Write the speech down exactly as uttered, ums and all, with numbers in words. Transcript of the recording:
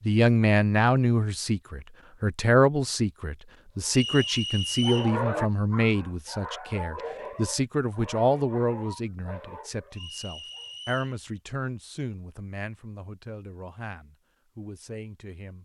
The young man now knew her secret, her terrible secret, the secret she concealed even from her maid with such care, the secret of which all the world was ignorant except himself. Aramis returned soon with a man from the Hôtel de Rohan, who was saying to him,